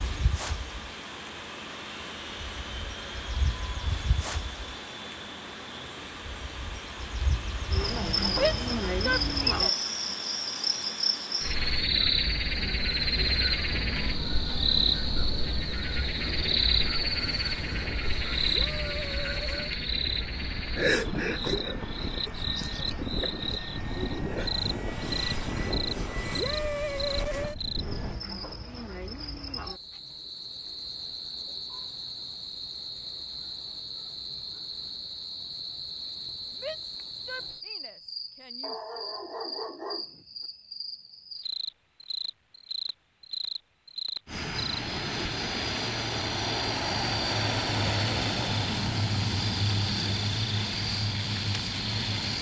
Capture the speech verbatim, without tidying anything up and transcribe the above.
Can you...